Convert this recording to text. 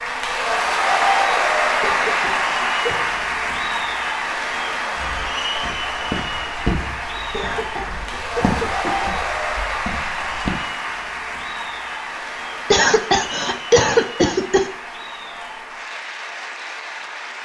(no speech)